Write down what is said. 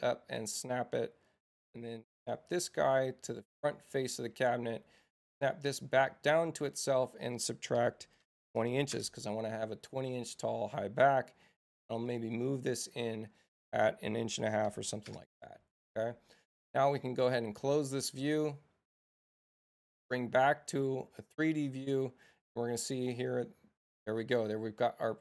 up and snap it, and then snap this guy to the front face of the cabinet, snap this back down to itself, and subtract 20 inches because I want to have a 20-inch tall high back. I'll maybe move this in at 1.5 inches or something like that. Okay, now we can go ahead and close this view, bring back to a 3D view. We're going to see here, there we go. There we've got our